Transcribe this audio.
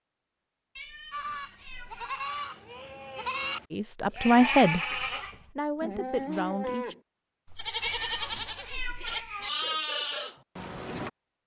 waist up to my head, and I went a bit round each